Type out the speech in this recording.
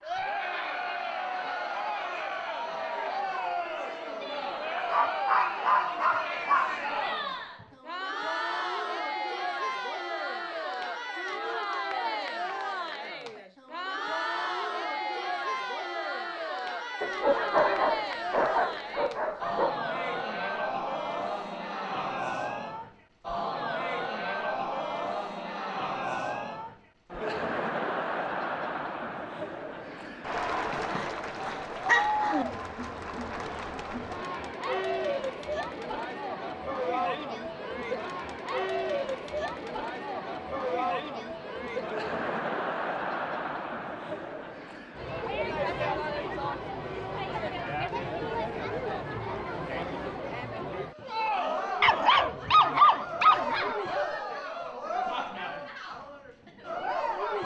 (no speech)